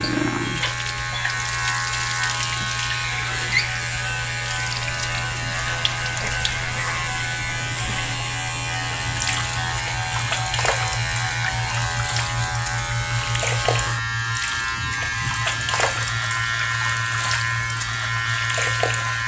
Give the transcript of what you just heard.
(no speech)